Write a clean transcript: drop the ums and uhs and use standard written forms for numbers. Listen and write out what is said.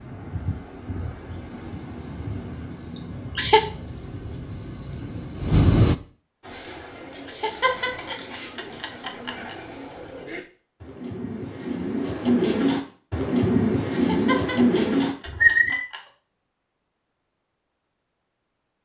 (no speech)